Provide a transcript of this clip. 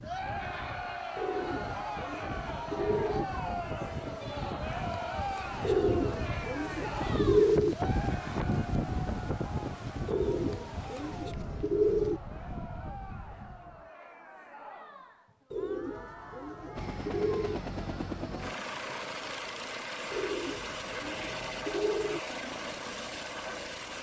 (no speech)